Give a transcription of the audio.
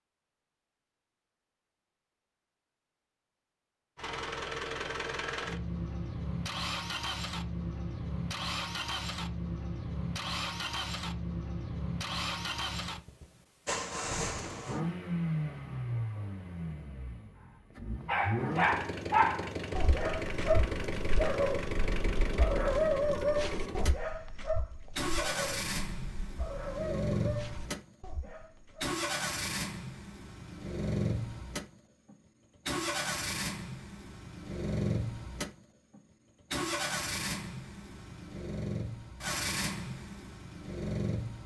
(no speech)